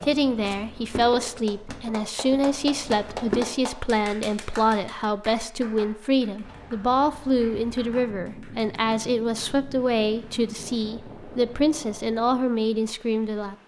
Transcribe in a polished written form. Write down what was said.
Sitting there, he fell asleep, and as soon as he slept, Odysseus planned and plotted how best to win freedom. The ball flew into the river, and as it was swept away to the sea, the princess and all her maidens screamed aloud,